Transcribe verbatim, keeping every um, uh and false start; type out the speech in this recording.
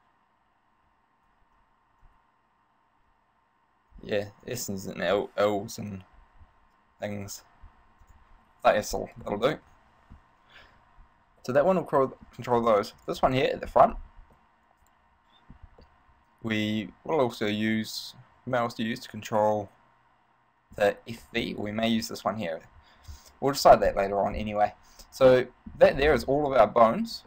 Yeah, S's and L, L's and things. That S L, that'll do. So that one will control, control those. This one here at the front, we will also use, we may also use to control the F V, or we may use this one here. We'll decide that later on anyway. So that there is all of our bones